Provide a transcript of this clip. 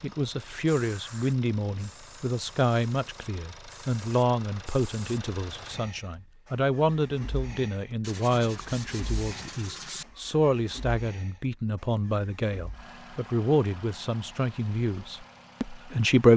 It was a furious, windy morning, with a sky much cleared, and long and potent intervals of sunshine, and I wandered until dinner in the wild country towards the east, sorely staggered and beaten upon by the gale, but rewarded with some striking views. And she broke